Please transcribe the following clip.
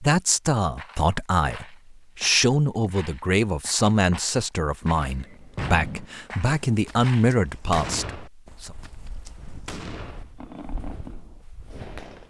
That star, thought I, shone over the grave of some ancestor of mine, back in the unmirrored past.